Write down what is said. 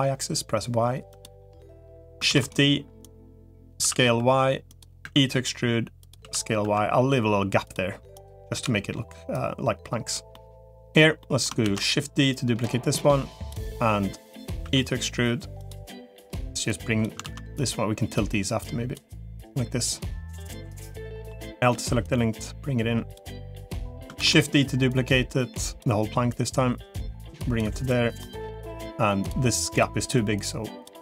y-axis, press Y. Shift D, scale Y, E to extrude, scale Y. I'll leave a little gap there just to make it look like planks. Here, let's do Shift D to duplicate this one and E to extrude. Let's just bring this one. We can tilt these after maybe like this. L to select the link, bring it in. Shift D to duplicate it, the whole plank this time. Bring it to there. And this gap is too big, so